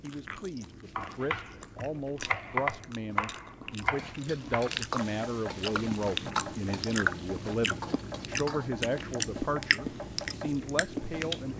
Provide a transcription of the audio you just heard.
He was pleased with the brisk, almost brusque manner in which he had dealt with the matter of William Roper in his interview with the living. Over his actual departure, seemed less pale and